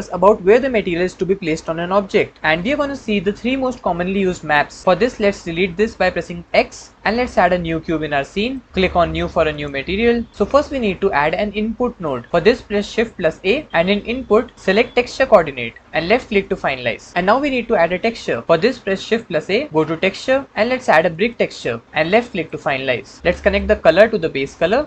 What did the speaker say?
about where the material is to be placed on an object, and we are going to see the 3 most commonly used maps. For this, let's delete this by pressing X, and let's add a new cube in our scene. Click on new for a new material. So first we need to add an input node. For this, press Shift plus A, and in input select texture coordinate and left click to finalize. And now we need to add a texture. For this, press Shift plus A, go to texture, and let's add a brick texture and left click to finalize. Let's connect the color to the base color